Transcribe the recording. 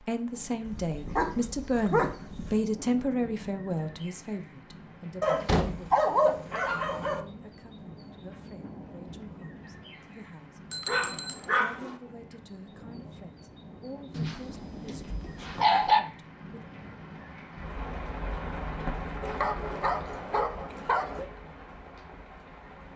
And the same day Mr. Burnham bade a temporary farewell to his favourite, and departed immediately, leaving Ellen accompanied her friend Rachel Holmes to the house again. Travelling related to her kind friends all of her personal history which did not part with